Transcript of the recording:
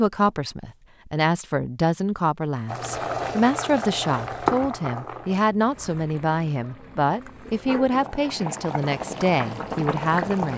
to a coppersmith and asked for a dozen copper lamps. The master of the shop told him he had not so many by him, but if he would have patience till the next day, he would have them ready.